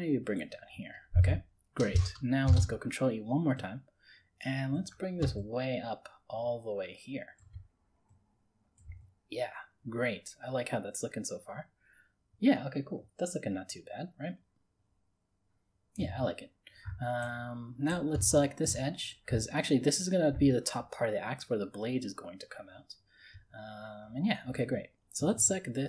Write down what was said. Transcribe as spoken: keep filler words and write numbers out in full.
You bring it down here. Okay, great. Now let's go Control E one more time, and let's bring this way up all the way here. Yeah, great. I like how that's looking so far. Yeah, okay, cool. That's looking not too bad, right? Yeah, I like it. Um, now let's select this edge, because actually this is going to be the top part of the axe where the blade is going to come out. Um, and yeah, okay, great. So let's select this